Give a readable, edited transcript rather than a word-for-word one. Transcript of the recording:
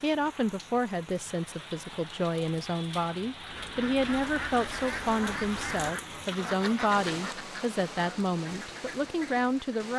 He had often before had this sense of physical joy in his own body, but he had never felt so fond of himself, of his own body, as at that moment. But looking round to the